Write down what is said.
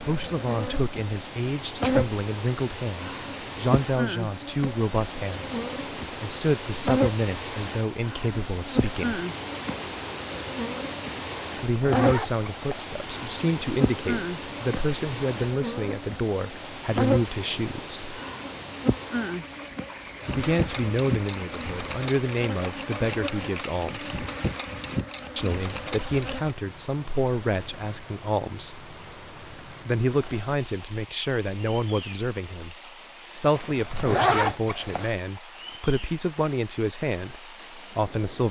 Fauchelevent took in his aged, trembling, and wrinkled hands Jean Valjean's 2 robust hands, and stood for several minutes as though incapable of speaking. But he heard no sound of footsteps, which seemed to indicate that the person who had been listening at the door had removed his shoes. He began to be known in the neighborhood under the name of the beggar who gives alms. Occasionally that he encountered some poor wretch asking alms. Then he looked behind him to make sure that no one was observing him, stealthily approached the unfortunate man, put a piece of money into his hand, often a silver